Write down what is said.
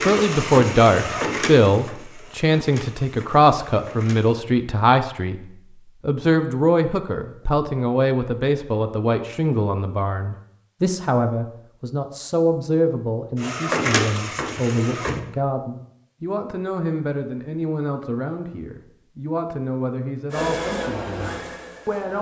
Shortly before dark, Phil, chancing to take a crosscut from Middle Street to High Street, observed Roy Hooker pelting away with a baseball at the white shingle on the barn. This, however, was not so observable in the eastern wing overlooking the garden. "You ought to know him better than anyone else around here. You ought to know whether he's at all interested."